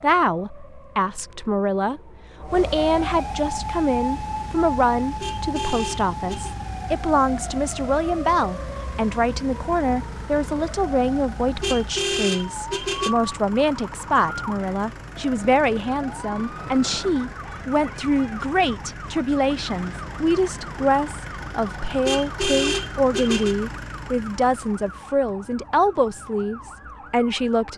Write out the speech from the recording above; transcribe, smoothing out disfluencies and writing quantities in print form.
thou?" asked Marilla, when Anne had just come in from a run to the post office. "It belongs to Mr. William Bell, and right in the corner there is a little ring of white birch trees. The most romantic spot, Marilla. She was very handsome, and she went through great tribulations. Sweetest dress of pale pink organdy with dozens of frills and elbow sleeves, and she looked